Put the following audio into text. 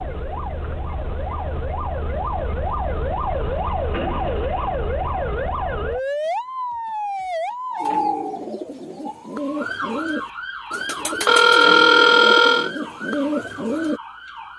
(no speech)